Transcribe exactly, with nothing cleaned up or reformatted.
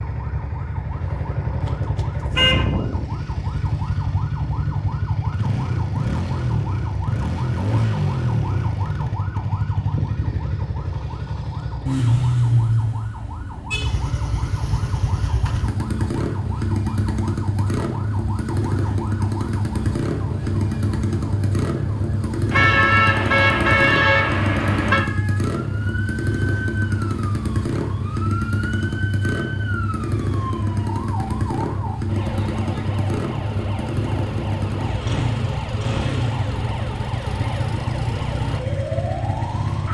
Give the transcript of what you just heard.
(no speech)